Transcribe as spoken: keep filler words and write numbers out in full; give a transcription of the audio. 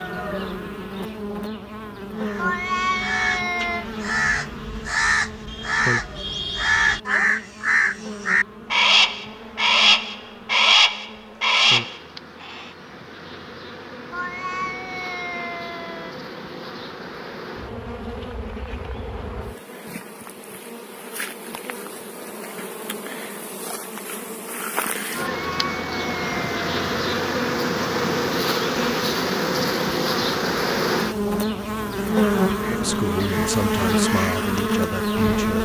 School and sometimes smiled at each other.